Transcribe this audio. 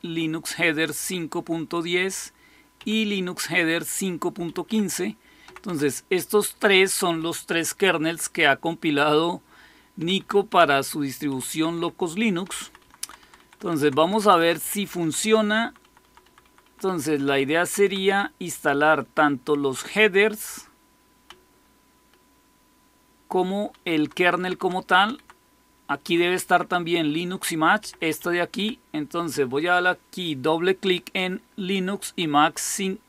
Linux Header 5.10 y Linux Header 5.15. Entonces estos tres son los tres kernels que ha compilado Nico para su distribución Locos Linux. Entonces vamos a ver si funciona. Entonces la idea sería instalar tanto los headers como el kernel como tal. Aquí debe estar también Linux Image, esta de aquí. Entonces voy a dar aquí doble clic en Linux Image